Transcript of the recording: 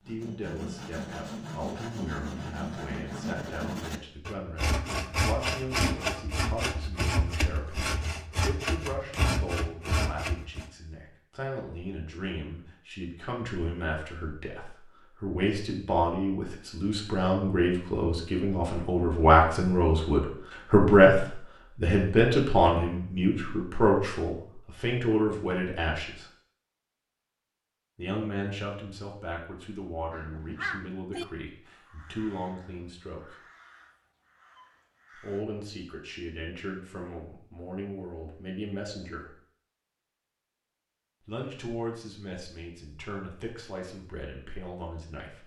Dean Dennis stepped up, called him weary halfway, and sat down on the edge of the gunroom, watching him as he caught his meal on the parapet. Quickly brushed his gold, laughing cheeks and neck. Silently, in a dream, she had come to him after her death, her wasted body with its loose brown grave clothes giving off an odor of wax and rosewood, her breath that had bent upon him, mute, reproachful, a faint odor of wetted ashes. The young man shoved himself backward through the water and reached the middle of the creek in 2 long, clean strokes. Old and secret, she had entered from a morning world, maybe a messenger. He lunged towards his messmates and turned a thick slice of bread impaled on his knife.